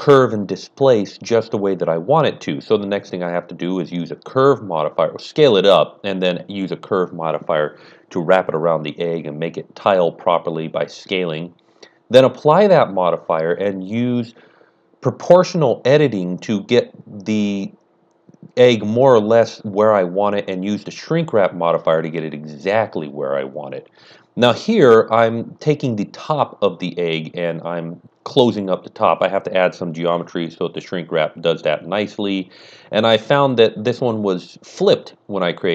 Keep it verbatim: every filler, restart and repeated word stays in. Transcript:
curve and displace just the way that I want it to. So the next thing I have to do is use a curve modifier, or scale it up, and then use a curve modifier to wrap it around the egg and make it tile properly by scaling. Then apply that modifier and use proportional editing to get the egg more or less where I want it, and use the shrink wrap modifier to get it exactly where I want it. Now here I'm taking the top of the egg and I'm closing up the top. I have to add some geometry so that the shrink wrap does that nicely, and I found that this one was flipped when I created